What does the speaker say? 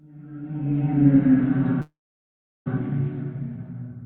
(no speech)